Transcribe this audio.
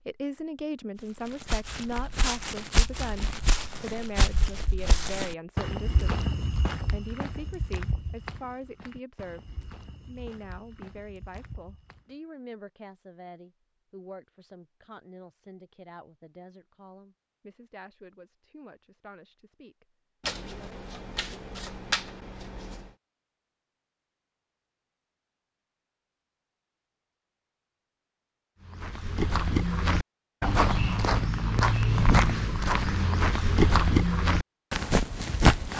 It is an engagement in some respects not possible to be begun, for their marriage must be at a very uncertain distance, and even secrecy, as far as it can be observed, may now be very advisable. Do you remember Cassavetti, who worked for some continental syndicate out with the desert column? Mrs. Dashwood was too much astonished to speak.